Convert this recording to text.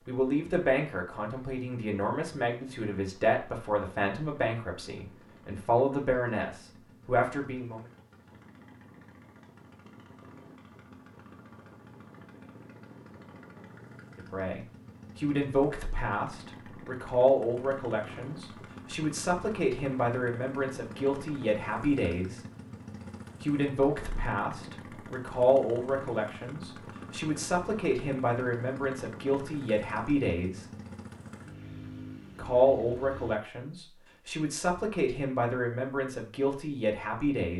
We will leave the banker contemplating the enormous magnitude of his debt before the phantom of bankruptcy, and follow the Baroness, who after being he would invoke the past, recall old recollections. She would supplicate him by the remembrance of guilty yet happy days. He would invoke the past, recall old recollections. She would supplicate him by the remembrance of guilty yet happy days. Call old recollections. She would supplicate him by the remembrance of guilty yet happy days.